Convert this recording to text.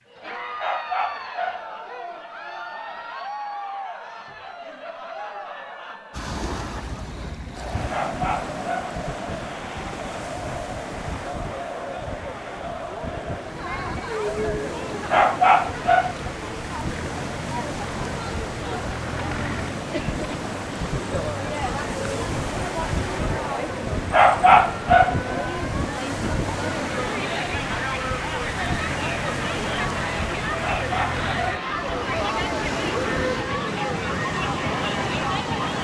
(no speech)